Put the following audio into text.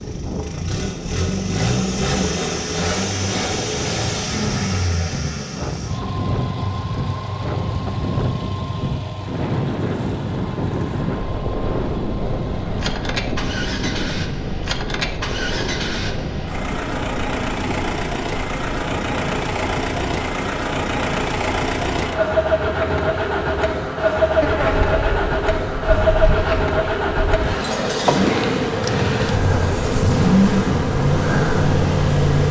(no speech)